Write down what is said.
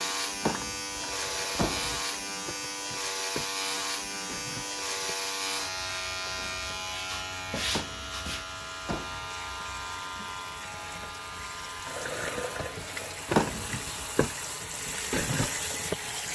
(no speech)